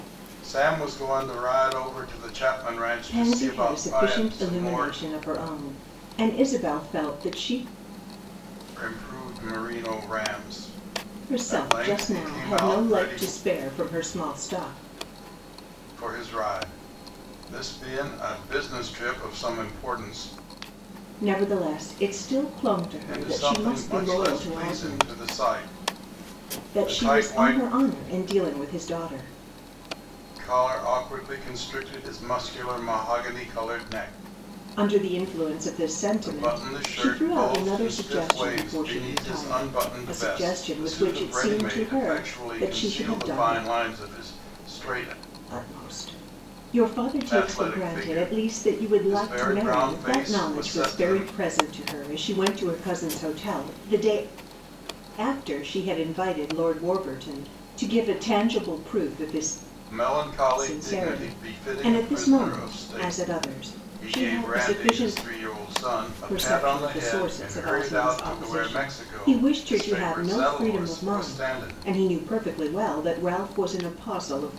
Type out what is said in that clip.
Sam was going to ride over to the Chapman Ranch to see about buying sufficient illumination of her own, and Isabel felt that she improved merino rams. Herself just now had no light to spare from her small stock. For his ride, this being a business trip of some importance. Nevertheless, it still clung to her that she must be loyal to Osmond, that she was on her honor in dealing with his daughter. Collar awkwardly constricted his muscular mahogany-colored neck. Under the influence of this sentiment, she threw out another suggestion before she retired, a suggestion with which it seemed to her that she should have done utmost. Your father takes for granted at least that you would like to marry. That knowledge was very present to her as she went to her cousin's hotel the day after she had invited Lord Warburton to give a tangible proof of his sincerity. And at this moment, as at others, she had a sufficient perception of the sources of Osmond's opposition. He wished her to have no freedom of mind, and he knew perfectly well that Ralph was an apostle of